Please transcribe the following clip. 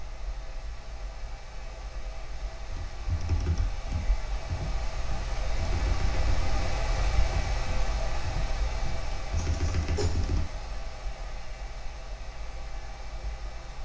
(no speech)